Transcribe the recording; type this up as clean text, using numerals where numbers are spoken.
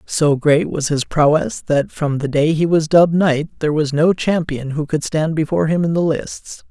So great was his prowess that from the day he was dubbed knight, there was no champion who could stand before him in the lists.